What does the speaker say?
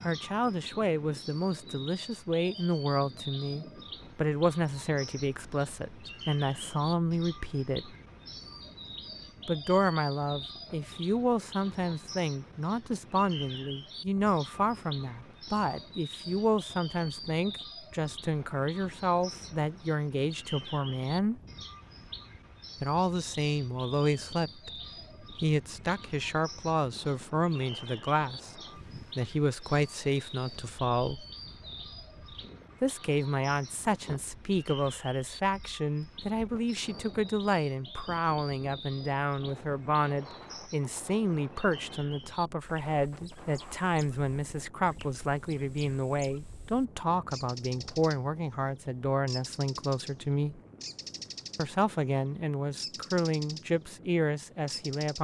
Her childish way was the most delicious way in the world to me, but it was necessary to be explicit, and I solemnly repeat it. But Dora, my love, if you will sometimes think, not despondingly, you know, far from that, but if you will sometimes think, just to encourage yourself, that you're engaged to a poor man? But all the same, although he slept, he had stuck his sharp claws so firmly into the glass that he was quite safe not to fall. This gave my aunt such unspeakable satisfaction that I believe she took a delight in prowling up and down with her bonnet insanely perched on the top of her head at times when Mrs. Krupp was likely to be in the way. "Don't talk about being poor and working hard," said Dora, nestling closer to me. Herself again, and was curling Jip's ears as he lay upon